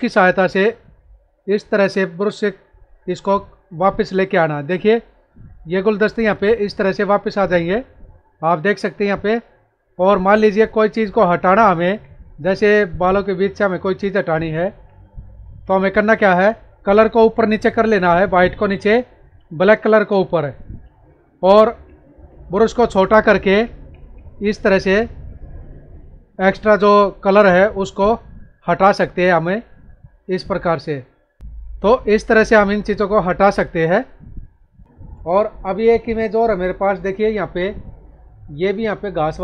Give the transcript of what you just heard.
की सहायता से इस तरह से ब्रश से इसको वापस लेके आना। देखिए ये गुलदस्ते यहाँ पे इस तरह से वापस आ जाएंगे, आप देख सकते हैं यहाँ पे। और मान लीजिए कोई चीज़ को हटाना हमें, जैसे बालों के बीच से हमें कोई चीज़ हटानी है, तो हमें करना क्या है, कलर को ऊपर नीचे कर लेना है, वाइट को नीचे, ब्लैक कलर को ऊपर है, और ब्रश को छोटा करके इस तरह से एक्स्ट्रा जो कलर है उसको हटा सकते हैं हमें इस प्रकार से। तो इस तरह से हम इन चीज़ों को हटा सकते हैं। और अब ये एक इमेज और है मेरे पास, देखिए यहाँ पे, ये भी यहाँ पे घास